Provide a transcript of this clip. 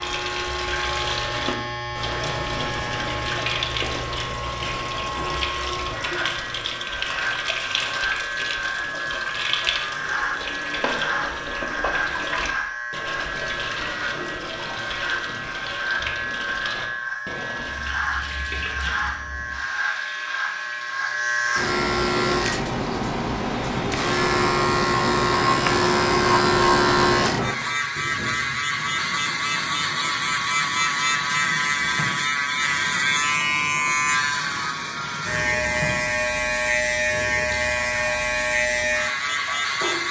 (no speech)